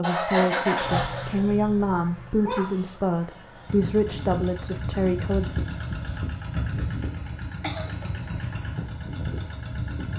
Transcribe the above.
of a pale creature came a young man, booted and spurred, whose rich doublet of cherry-coloured